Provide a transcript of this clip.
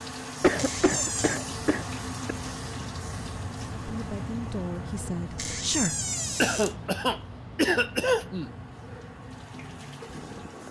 In the bedroom door, he said, "Sure."